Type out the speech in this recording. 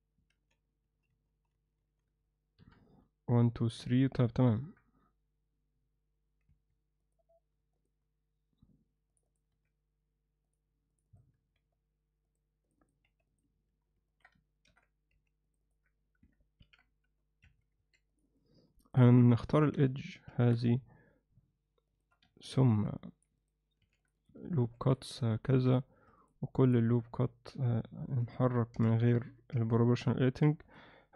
1 2 3. طيب تمام. هنختار الإدج هذه ثم لوب كاتس هكذا، وكل اللوب كات نحرك من غير البروبورشنال إيديتنج.